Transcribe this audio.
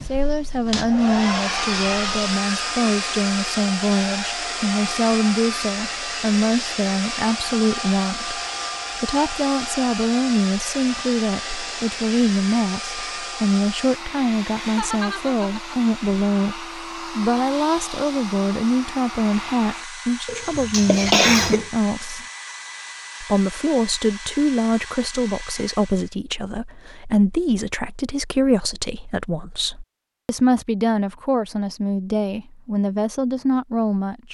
Sailors have an unwillingness to wear a dead man's clothes during the same voyage, and they seldom do so, unless they are in absolute want. The top-gallant sail below me was soon cleared up, which relieved the mast, and in a short time I got my sail furled and went below. But I lost overboard a new tarpaulin hat, which troubled me more than anything else. On the floor stood 2 large crystal boxes opposite each other, and these attracted his curiosity at once. This must be done, of course, on a smooth day, when the vessel does not roll much.